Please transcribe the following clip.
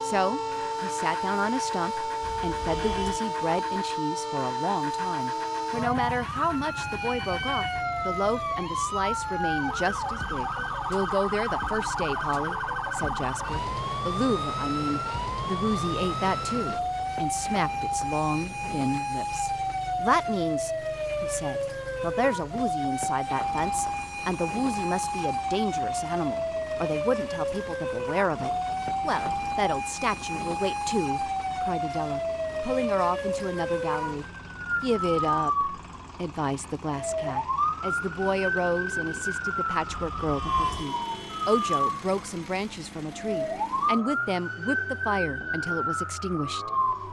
So he sat down on a stump and fed the Wheezy bread and cheese for a long time. For no matter how much the boy broke off, the loaf and the slice remained just as big. "We'll go there the first day, Polly," said Jasper. "The Louvre, I mean." The Woozy ate that too, and smacked its long, thin lips. "That means," he said, "that there's a Woozy inside that fence, and the Woozy must be a dangerous animal, or they wouldn't tell people to beware of it." "Well, that old statue will wait too," cried Adela, pulling her off into another gallery. "Give it up," advised the Glass Cat, as the boy arose and assisted the Patchwork Girl to her feet. Ojo broke some branches from a tree, and with them whipped the fire until it was extinguished.